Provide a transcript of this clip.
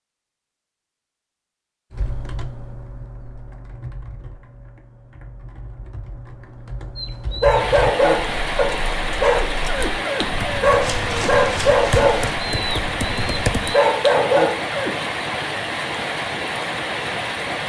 (no speech)